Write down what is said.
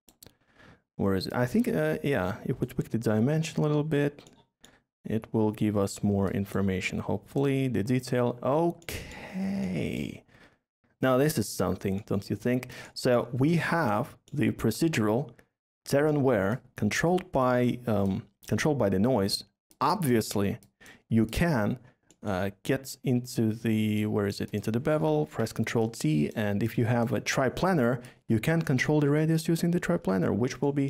Whereas I think, yeah, if we tweak the dimension a little bit, it will give us more information. Hopefully the detail. Okay. Now this is something, don't you think? So we have the procedural tear and wear controlled by the noise. Obviously, you can get into the, where is it? Into the bevel, press Ctrl T, and if you have a triplanar, you can control the radius using the triplanar, which will be